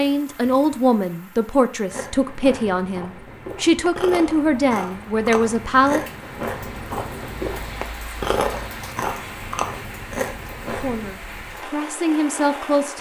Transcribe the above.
An old woman, the portress, took pity on him. She took him into her den, where there was a pallet corner. Pressing himself close